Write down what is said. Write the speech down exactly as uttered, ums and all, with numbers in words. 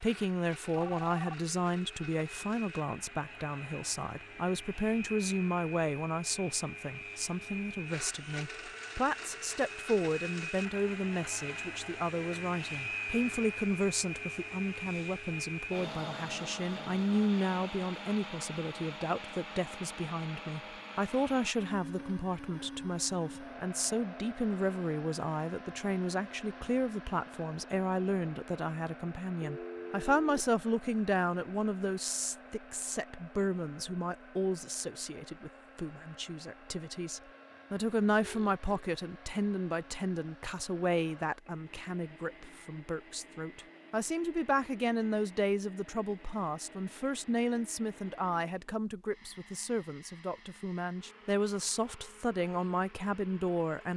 Taking, therefore, what I had designed to be a final glance back down the hillside, I was preparing to resume my way when I saw something, something that arrested me. Platts stepped forward and bent over the message which the other was writing. Painfully conversant with the uncanny weapons employed by the Hashashin, I knew now beyond any possibility of doubt that death was behind me. I thought I should have the compartment to myself, and so deep in reverie was I that the train was actually clear of the platforms ere I learned that I had a companion. I found myself looking down at one of those thick-set Burmans whom I always associated with Fu Manchu's activities. I took a knife from my pocket and tendon by tendon cut away that uncanny grip from Burke's throat. I seemed to be back again in those days of the troubled past when first Nayland Smith and I had come to grips with the servants of Doctor Fu Manchu. There was a soft thudding on my cabin door, and